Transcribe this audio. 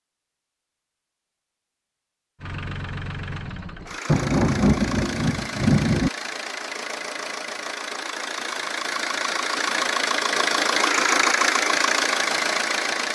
(no speech)